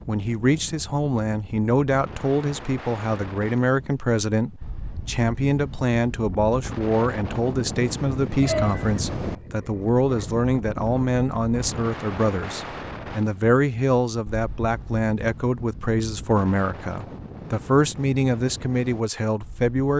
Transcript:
When he reached his homeland, he no doubt told his people how the great American president championed a plan to abolish war and told the statesmen of the peace conference that the world is learning that all men on this earth are brothers, and the very hills of that black land echoed with praises for America. The first meeting of this committee was held February